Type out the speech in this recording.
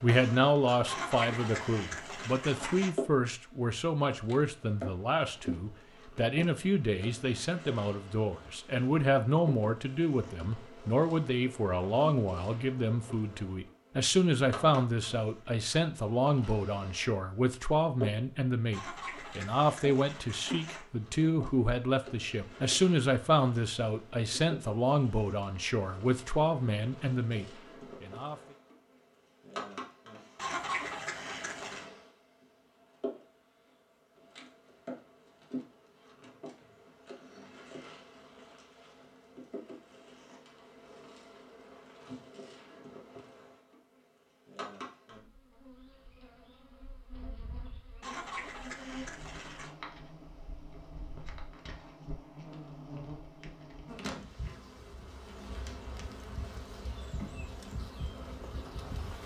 We had now lost 5 of the crew, but the 3 first were so much worse than the last 2 that in a few days they sent them out of doors, and would have no more to do with them, nor would they for a long while give them food to eat. As soon as I found this out, I sent the longboat on shore with 12 men and the mate, and off they went to seek the 2 who had left the ship. As soon as I found this out, I sent the longboat on shore with 12 men and the mate, and off